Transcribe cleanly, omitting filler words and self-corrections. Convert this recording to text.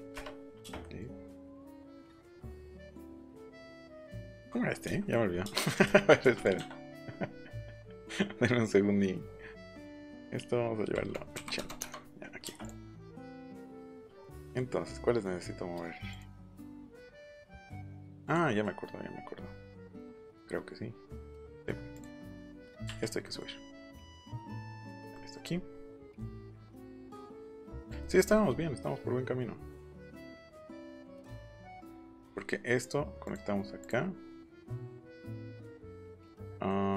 Okay. ¿Cómo era este? Ya me olvidó. A ver, espera. Denme un segundín. Esto vamos a llevarlo a 80. Ya, aquí. Entonces, ¿cuáles necesito mover? Ah, ya me acuerdo. Creo que sí. Sí. Esto hay que subir. Esto aquí. Sí, estábamos bien, estamos por buen camino. Porque esto conectamos acá.